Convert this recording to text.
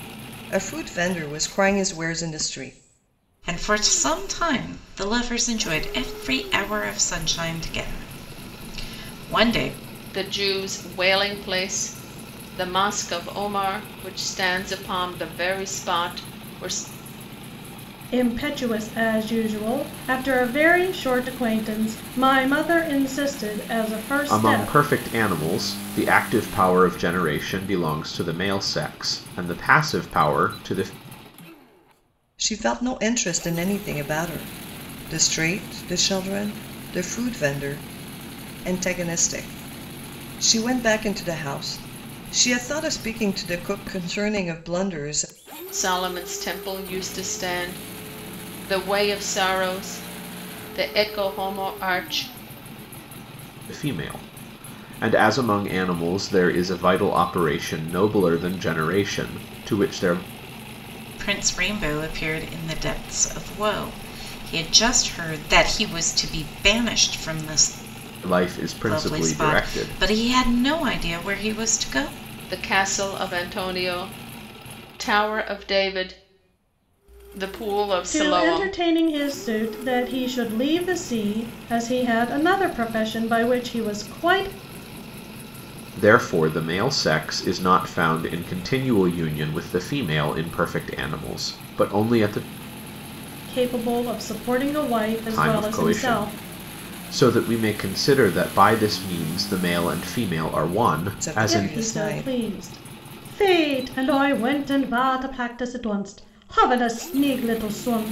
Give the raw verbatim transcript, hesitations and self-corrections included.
A fruit vendor was crying his wares in the street. And for some time the lovers enjoyed every hour of sunshine together. One day, the Jews' wailing place, the Mosque of Omar, which stands upon the very spot where... Impetuous as usual, after a very short acquaintance, my mother insisted as a first Among step... perfect animals, the active power of generation belongs to the male sex, and the passive power to the... She felt no interest in anything about her. The street, the children, the fruit vendor, antagonistic. She went back into the house. She had thought of speaking to the cook concerning of blunders. Solomon's temple used to stand, the way of sorrows, the Ecce Homo arch. The female. And as among animals there is a vital operation nobler than generation, to which their... Prince Rainbow appeared in the depths of woe. He had just heard that he was to be banished from this life is principally spot, directed, but he had no idea where he was to go. The castle of Antonio, Tower of David, the pool of Siloam. To entertaining his suit that he should leave the sea, as he had another profession by which he was quite... Therefore the male sex is not found in continual union with the female in perfect animals, but only at the capable of supporting a wife as well as himself. So that we may consider that by this means the male and female are one, as in... He so pleased. Fate, and I went and bought a practice at once. Have a sneak little son.